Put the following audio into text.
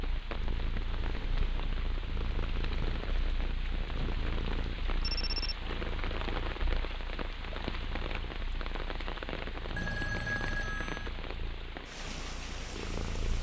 (no speech)